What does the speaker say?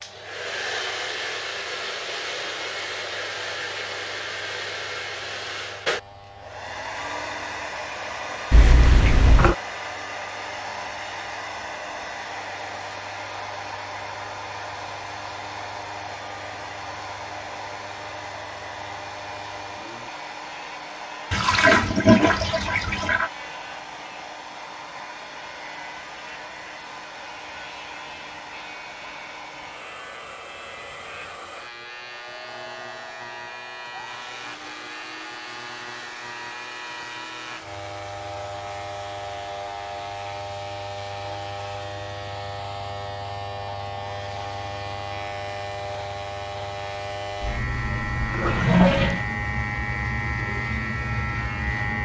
(no speech)